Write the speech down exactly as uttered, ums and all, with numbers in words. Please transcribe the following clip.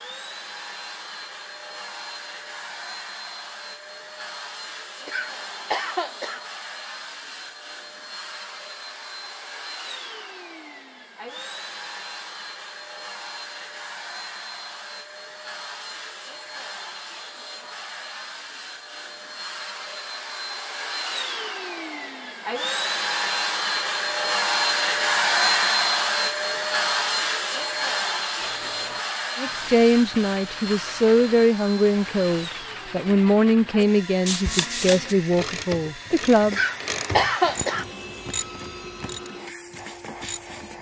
Next day and night he was so very hungry and cold that when morning came again he could scarcely walk at all. The club